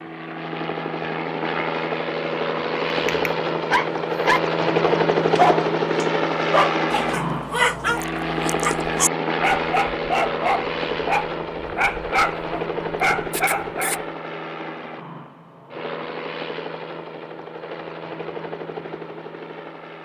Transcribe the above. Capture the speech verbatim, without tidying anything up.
(no speech)